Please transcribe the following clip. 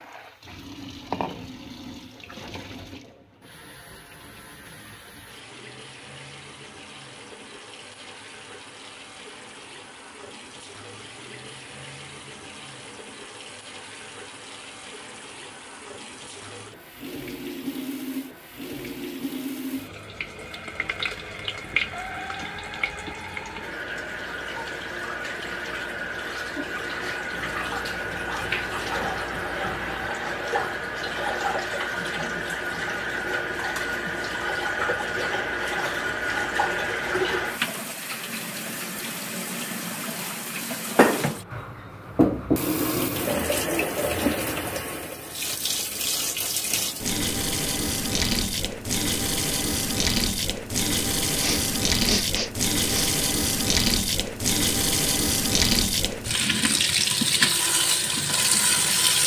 (no speech)